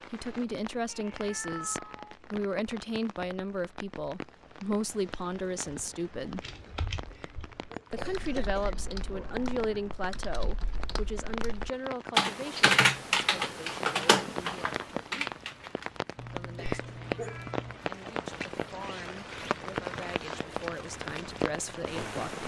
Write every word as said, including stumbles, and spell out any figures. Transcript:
He took me to interesting places, and we were entertained by a number of people, mostly ponderous and stupid. The country develops into an undulating plateau, which is under general cultivation. From the next train, and reached the farm with our baggage before it was time to dress for the eight o'clock